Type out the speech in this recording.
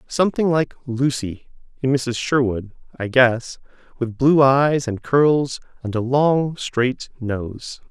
Something like Lucy in Mrs. Sherwood, I guess, with blue eyes and curls and a long, straight nose.